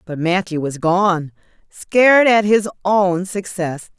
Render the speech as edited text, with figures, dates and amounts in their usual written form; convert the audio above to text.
But Matthew was gone, scared at his own success.